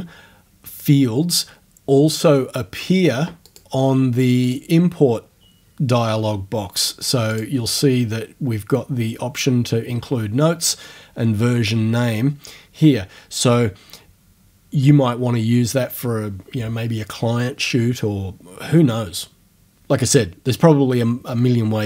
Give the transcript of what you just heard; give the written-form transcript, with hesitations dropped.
fields also appear on the import dialog box. So you'll see that we've got the option to include notes and version name here. So you might want to use that for maybe a client shoot, or who knows. Like I said, there's probably a million ways